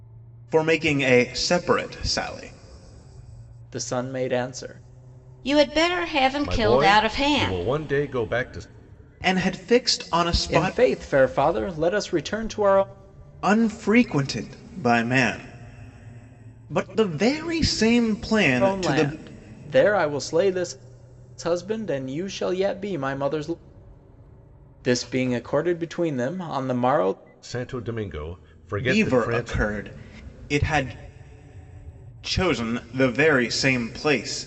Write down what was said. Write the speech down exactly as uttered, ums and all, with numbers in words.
For making a separate sally. The son made answer, You had better have him My killed boy, out of hand. He will one day go back to... And had fixed on a spot... In faith, fair father, let us return to our... Unfrequented by man. But the very same plan to land. the... There I will slay this husband, and you shall yet be my mother's... This being accorded between them, on the morrow... Santo Domingo, forget Fever France... occurred. It had chosen the very same place